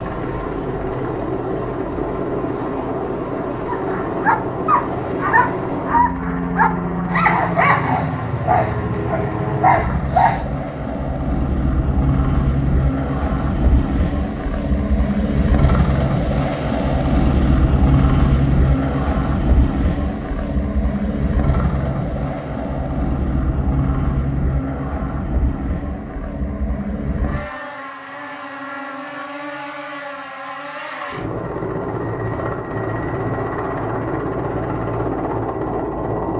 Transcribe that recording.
(no speech)